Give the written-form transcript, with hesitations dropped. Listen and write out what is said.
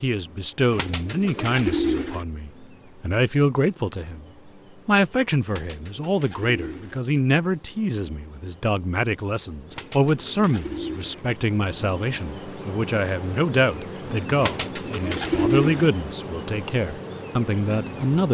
He has bestowed many kindnesses upon me, and I feel grateful to him. My affection for him is all the greater because he never teases me with his dogmatic lessons or with sermons respecting my salvation, of which I have no doubt that God, in his fatherly goodness, will take care. Something that another